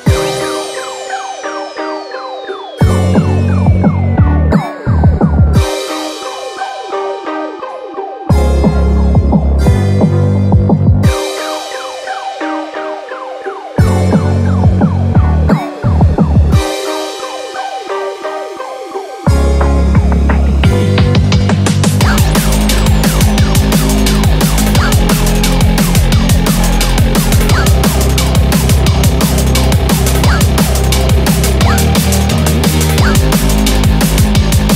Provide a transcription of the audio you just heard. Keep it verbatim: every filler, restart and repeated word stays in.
(no speech)